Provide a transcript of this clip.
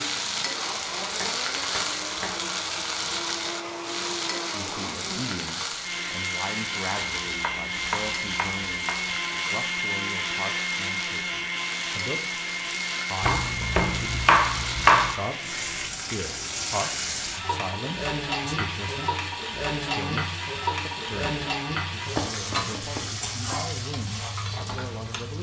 And widen gradually by carefully joining rough colonial parchment paper. Stop. Here. Hot. Silent. Speechless. Stillness. Direct. Our room after a lot of revolution.